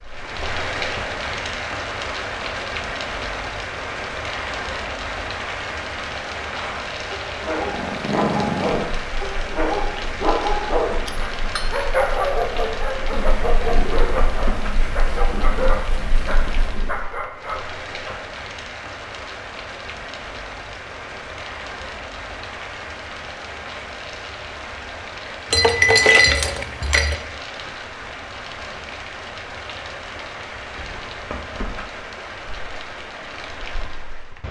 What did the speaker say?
(no speech)